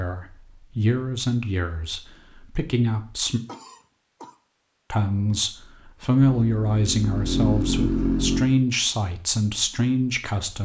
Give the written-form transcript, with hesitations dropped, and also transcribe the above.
years and years, picking up tongues, familiarizing ourselves with strange sights and strange customs,